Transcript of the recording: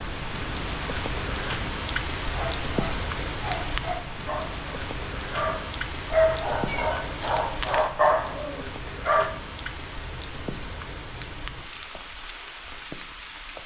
(no speech)